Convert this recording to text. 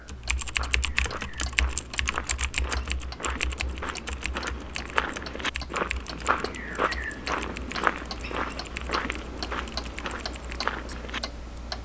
(no speech)